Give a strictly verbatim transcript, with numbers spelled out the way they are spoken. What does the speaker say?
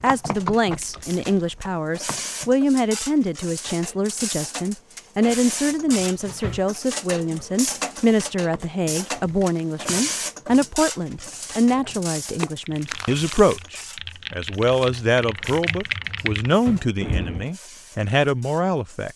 As to the blanks in the English powers, William had attended to his Chancellor's suggestion and had inserted the names of Sir Joseph Williamson, minister at The Hague, a born Englishman, and of Portland, a naturalized Englishman. His approach, as well as that of Hurlbut, was known to the enemy and had a moral effect.